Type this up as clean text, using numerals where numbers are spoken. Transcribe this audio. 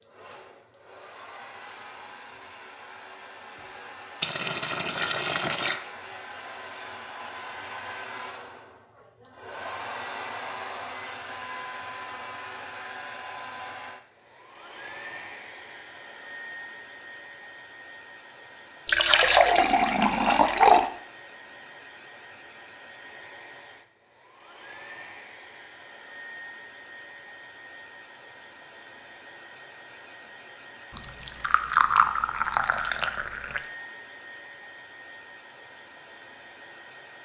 (no speech)